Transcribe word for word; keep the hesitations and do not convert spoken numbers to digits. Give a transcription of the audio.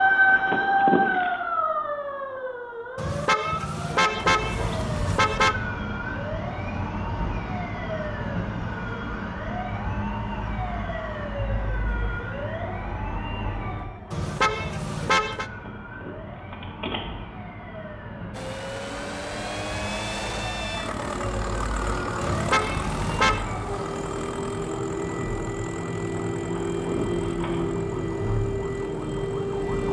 (no speech)